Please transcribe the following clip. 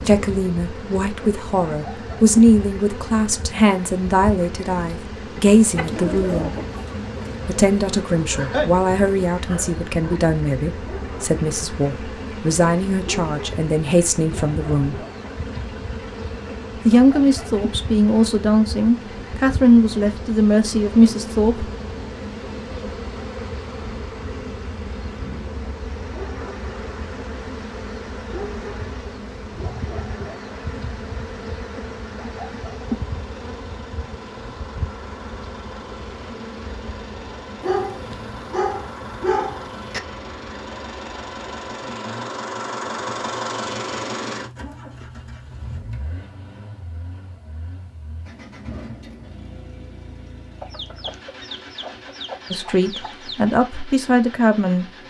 Jacqueline, white with horror, was kneeling with clasped hands and dilated eyes, gazing at the ruin. "Attend Dr. Grimshaw, while I hurry out and see what can be done, Mary," said Mrs. Ward, resigning her charge and then hastening from the room. The younger Miss Thorpes being also dancing, Catherine was left to the mercy of Mrs. Thorpe. The street and up beside the cabman